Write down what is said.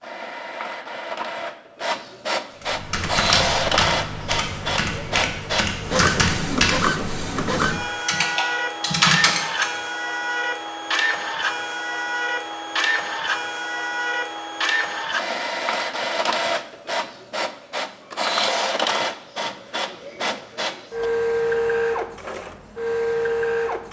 (no speech)